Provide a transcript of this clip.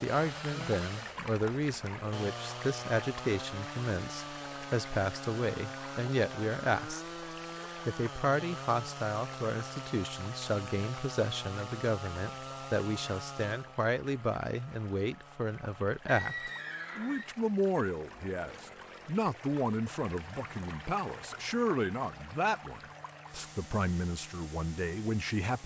The argument then, or the reason on which this agitation commenced, has passed away, and yet we are asked, if a party hostile to our institutions shall gain possession of the government, that we shall stand quietly by and wait for an overt act. Which memorial, he asked. Not the one in front of Buckingham Palace. Surely not that one. The Prime Minister one day, when she happened